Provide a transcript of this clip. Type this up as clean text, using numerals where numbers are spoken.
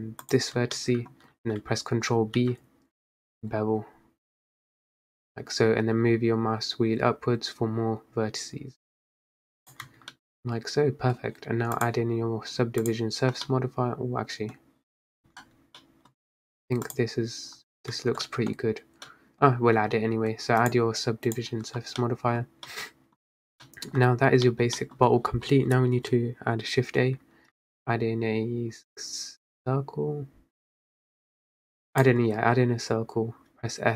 this vertex, and then press Ctrl B, bevel, like so, and then move your mouse wheel upwards for more vertices, like so. Perfect. And now add in your subdivision surface modifier. Oh, actually, I think this looks pretty good. We'll add it anyway. So add your subdivision surface modifier. Now that is your basic bottle complete. Now we need to add a Shift A, add in a circle, add in a circle, press F.